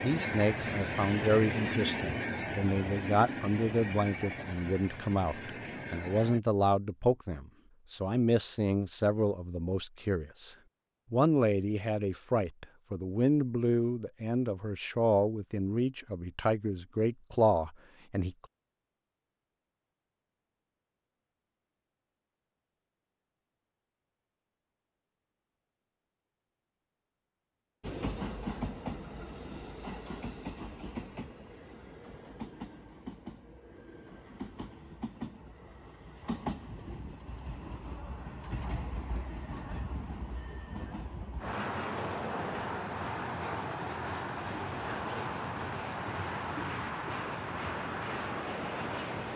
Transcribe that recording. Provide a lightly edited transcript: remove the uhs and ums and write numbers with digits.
These snakes I found very interesting. Then they got under their blankets and wouldn't come out, and I wasn't allowed to poke them, so I missed seeing several of the most curious. One lady had a fright, for the wind blew the end of her shawl within reach of a tiger's great claw, and he